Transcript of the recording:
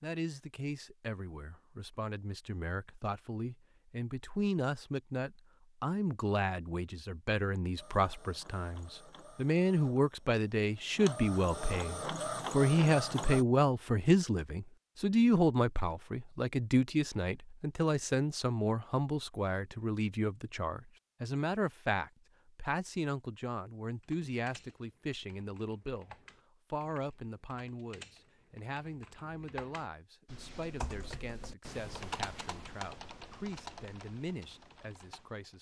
"That is the case everywhere," responded Mr. Merrick thoughtfully. "And between us, McNutt, I'm glad wages are better in these prosperous times. The man who works by the day should be well paid, for he has to pay well for his living. So do you hold my palfrey like a duteous knight until I send some more humble squire to relieve you of the charge." As a matter of fact, Patsy and Uncle John were enthusiastically fishing in the Little Bill, far up in the pine woods, and having the time of their lives, in spite of their scant success in capturing trout. Increased and diminished as this crisis